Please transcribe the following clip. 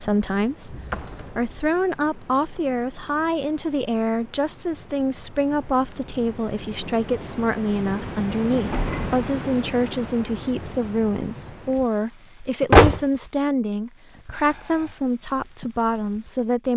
sometimes, are thrown up off the earth high into the air just as things spring up off the table if you strike it smartly enough underneath. Houses and churches into heaps of ruins, or, if it leaves them standing, crack them from top to bottom so that they